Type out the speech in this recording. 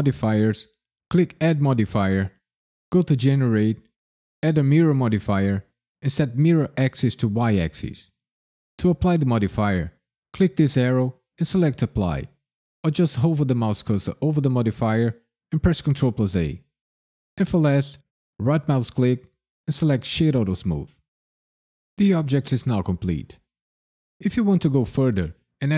modifiers, click Add Modifier, go to Generate, add a mirror modifier, and set mirror axis to y-axis. To apply the modifier, click this arrow and select Apply, or just hover the mouse cursor over the modifier and press Ctrl+A. And for last, right mouse click and select Shade Auto Smooth. The object is now complete. If you want to go further and